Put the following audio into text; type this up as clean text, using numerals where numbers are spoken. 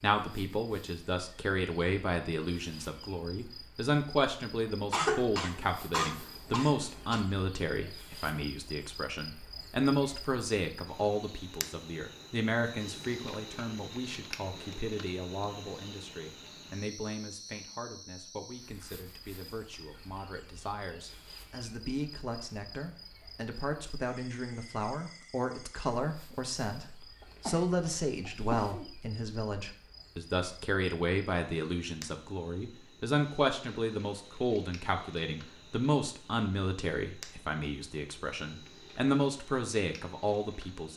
Now the people, which is thus carried away by the illusions of glory, is unquestionably the most cold and calculating, the most unmilitary, if I may use the expression, and the most prosaic of all the peoples of the earth. The Americans frequently term what we should call cupidity a laudable industry, and they blame as faint-heartedness what we consider to be the virtue of moderate desires. As the bee collects nectar, and departs without injuring the flower, or its color, or scent, so let a sage dwell in his village. Is thus carried away by the illusions of glory, is unquestionably the most cold and calculating, the most unmilitary, if I may use the expression, and the most prosaic of all the peoples